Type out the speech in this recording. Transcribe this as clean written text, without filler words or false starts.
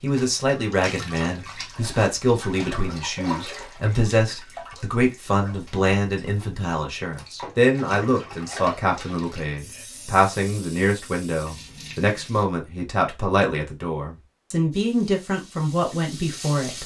He was a slightly ragged man, who spat skillfully between his shoes, and possessed a great fund of bland and infantile assurance. Then I looked and saw Captain Littlepage, passing the nearest window. The next moment he tapped politely at the door. And being different from what went before it.